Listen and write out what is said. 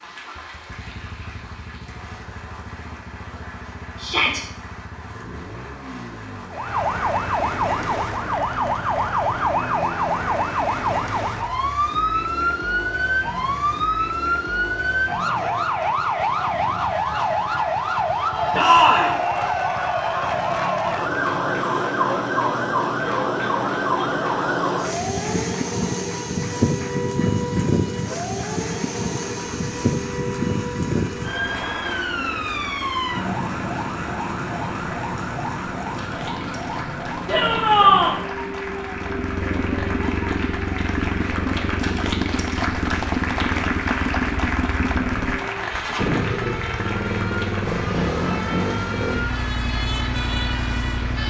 Shit!